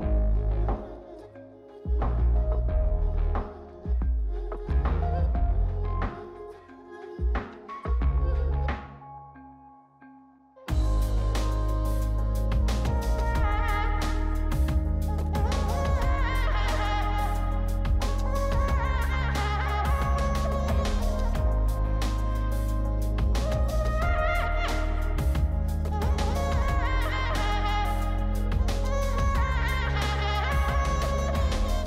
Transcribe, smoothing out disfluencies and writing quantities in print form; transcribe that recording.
(no speech)